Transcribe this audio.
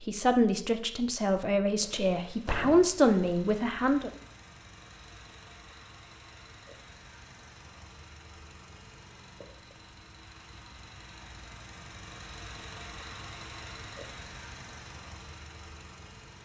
He suddenly stretched himself over his chair. He pounced on me with a handle.